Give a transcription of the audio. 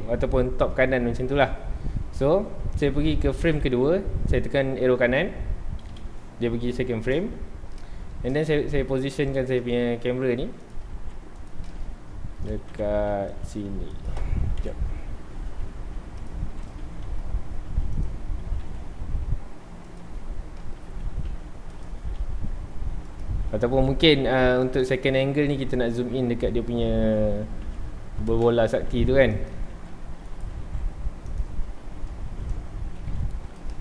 ataupun top kanan macam tu lah. So saya pergi ke frame kedua, saya tekan arrow kanan, dia pergi second frame, and then saya positionkan saya punya kamera ni dekat sini. Sekejap. Ataupun mungkin untuk second angle ni kita nak zoom in dekat dia punya berbola sakti tu kan.